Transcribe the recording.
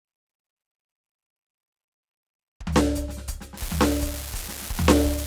(no speech)